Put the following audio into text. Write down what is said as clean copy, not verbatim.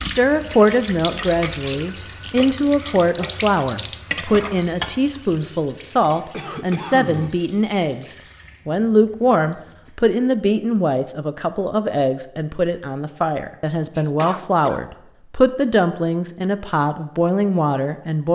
Stir a quart of milk gradually into a quart of flour. Put in a teaspoonful of salt and 7 beaten eggs. When lukewarm, put in the beaten whites of a couple of eggs and put it on the fire that has been well floured. Put the dumplings in a pot of boiling water and boil